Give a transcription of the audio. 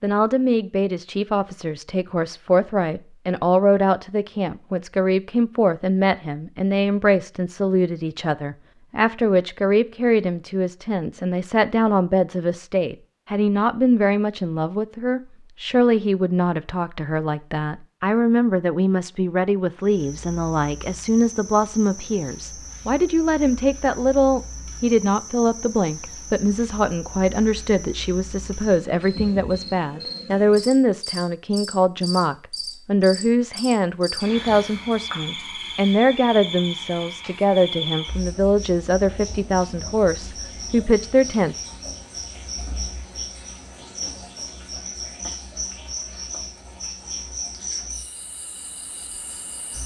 Then Al-Damigh bade his chief officers take horse forthright, and all rode out to the camp, whence Gharib came forth and met him, and they embraced and saluted each other. After which Gharib carried him to his tents, and they sat down on beds of estate. Had he not been very much in love with her, surely he would not have talked to her like that. I remember that we must be ready with leaves and the like as soon as the blossom appears. Why did you let him take that little... He did not fill up the blank, but Mrs. Houghton quite understood that she was to suppose everything that was bad. Now there was in this town a king called Jamak, under whose hand were 20,000 horsemen, and there gathered themselves together to him from the villages other 50,000 horse, who pitched their tents